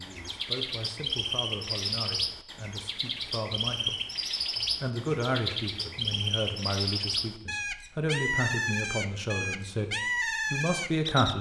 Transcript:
both by simple Father Apollinaris and astute Father Michael. And the good Irish deacon, when he heard of my religious weakness, had only patted me upon the shoulder and said, "You must be a Catholic